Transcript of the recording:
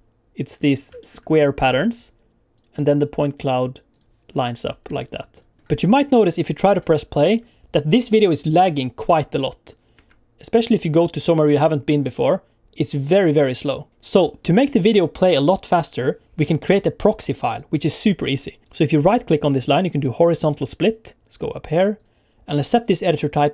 it's these square patterns, and then the point cloud lines up like that. But you might notice if you try to press play that this video is lagging quite a lot. Especially if you go to somewhere you haven't been before, it's very, very slow. So to make the video play a lot faster, we can create a proxy file, which is super easy. So if you right click on this line, you can do horizontal split. Let's go up here and let's set this editor type